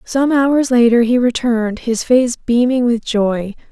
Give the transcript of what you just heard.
Some hours later he returned, his face beaming with joy.